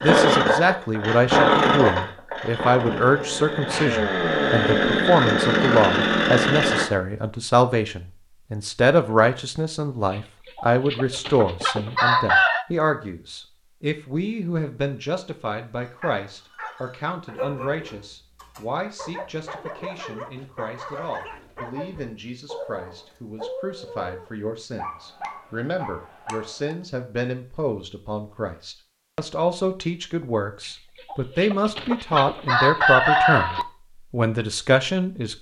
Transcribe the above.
This is exactly what I should be doing if I would urge circumcision and the performance of the law as necessary unto salvation. Instead of righteousness and life, I would restore sin and death. He argues, if we who have been justified by Christ are counted unrighteous, why seek justification in Christ at all? Believe in Jesus Christ, who was crucified for your sins. Remember, your sins have been imposed upon Christ. You must also teach good works, but they must be taught in their proper term. When the discussion is